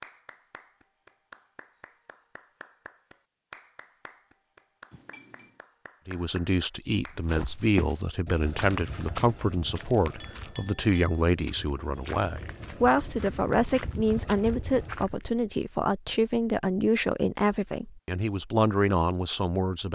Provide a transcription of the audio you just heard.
He was induced to eat the minced veal that had been intended for the comfort and support of the 2 young ladies who had run away. Wealth to the thoracic means unlimited opportunity for achieving the unusual in everything. And he was blundering on with some words about